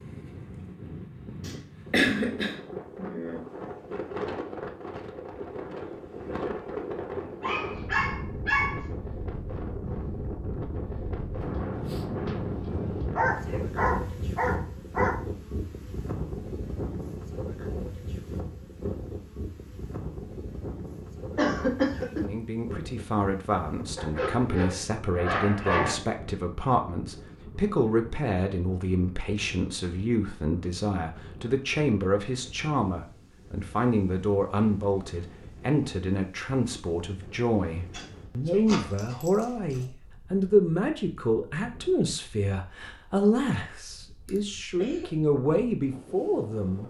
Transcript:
Being pretty far advanced and the companies separated into their respective apartments, Pickle repaired in all the impatience of youth and desire to the chamber of his charmer, and finding the door unbolted, entered in a transport of joy. Nova Horai, and the magical atmosphere, alas, is shrinking away before them.